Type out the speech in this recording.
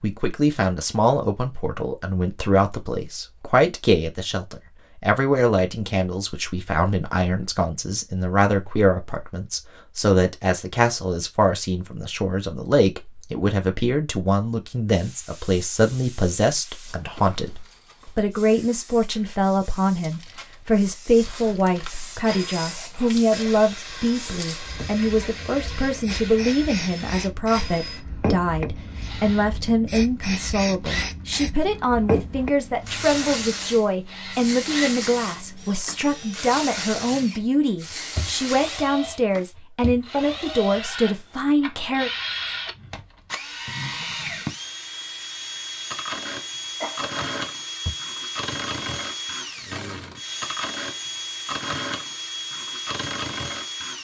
We quickly found a small open portal and went throughout the place, quite gay at the shelter, everywhere lighting candles which we found in iron sconces in the rather queer apartments, so that as the castle is far seen from the shores of the lake, it would have appeared to one looking thence a place suddenly possessed and haunted. But a great misfortune fell upon him, for his faithful wife, Kadijah, whom he had loved deeply, and who was the first person to believe in him as a prophet, died, and left him inconsolable. She put it on with fingers that trembled with joy, and looking in the glass, was struck dumb at her own beauty. She went downstairs, and in front of the door stood a fine character.